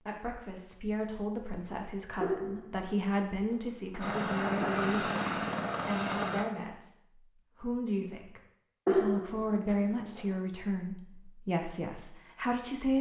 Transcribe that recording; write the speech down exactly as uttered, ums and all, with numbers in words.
At breakfast, Pierre told the princess, his cousin, that he had been to see Princess Mary the day before, and had there met... Whom do you think? I shall look forward very much to your return. Yes, yes. How did she say it?